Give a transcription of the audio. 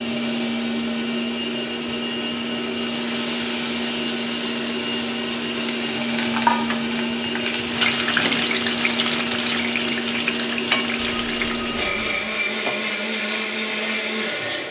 (no speech)